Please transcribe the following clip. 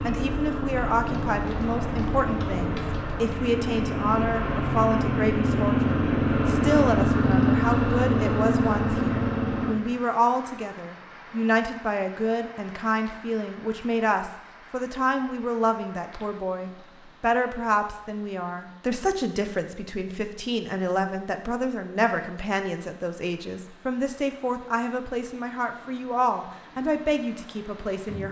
And even if we are occupied with most important things, if we attain to honor or fall into great misfortune, still let us remember how good it was once here, when we were all together, united by a good and kind feeling which made us, for the time we were loving that poor boy, better perhaps than we are. There's such a difference between 15 and 11 that brothers are never companions at those ages. From this day forth I have a place in my heart for you all, and I beg you to keep a place in your